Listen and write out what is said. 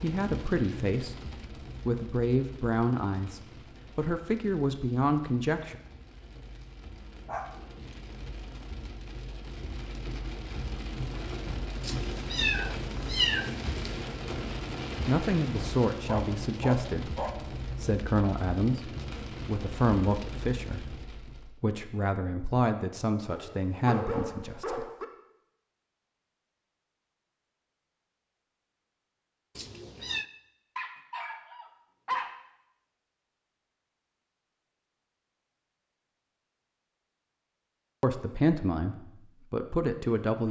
He had a pretty face, with brave brown eyes, but her figure was beyond conjecture. "Nothing of the sort shall be suggested," said Colonel Adams, with a firm look at Fisher, which rather implied that some such thing had been suggested. Of course the pantomime, but put it to a double